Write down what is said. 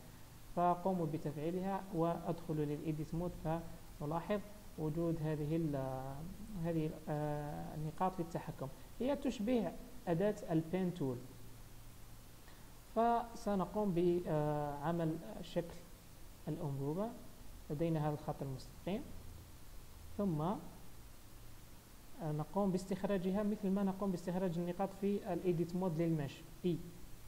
فقوموا بتفعيلها وأدخلوا للإيديت مود. فنلاحظ وجود هذه النقاط للتحكم، هي تشبه أداة البين تول. فسنقوم بعمل شكل الأنبوبة. لدينا هذا الخط المستقيم، ثم نقوم باستخراجها مثل ما نقوم باستخراج النقاط في الإيديت مود للمش